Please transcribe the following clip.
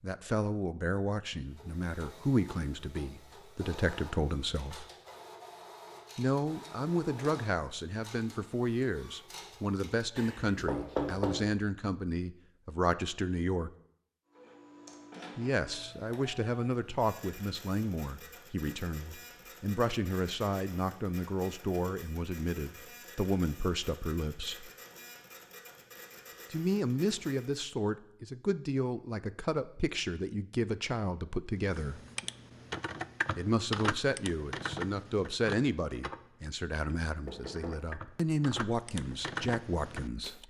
That fellow will bear watching, no matter who he claims to be, the detective told himself. No, I'm with a drug house and have been for 4 years. One of the best in the country, Alexander & Company of Rochester, New York. Yes, I wish to have another talk with Miss Langmore, he returned, and brushing her aside, knocked on the girl's door and was admitted. The woman pursed up her lips. To me, a mystery of this sort is a good deal like a cut-up picture that you give a child to put together. It must have upset you. It's enough to upset anybody, answered Adam Adams as they lit up. My name is Watkins, Jack Watkins.